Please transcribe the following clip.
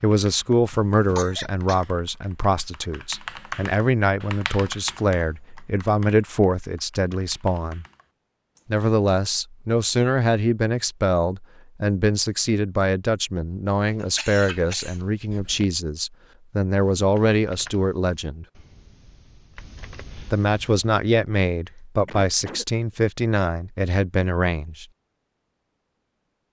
It was a school for murderers and robbers and prostitutes, and every night when the torches flared, it vomited forth its deadly spawn. Nevertheless, no sooner had he been expelled and been succeeded by a Dutchman gnawing asparagus and reeking of cheeses, than there was already a Stuart legend. The match was not yet made, but by 1659 it had been arranged.